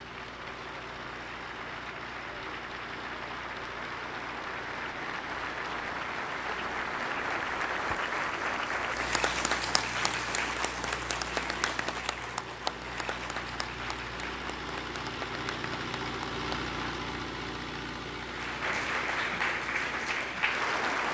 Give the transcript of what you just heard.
(no speech)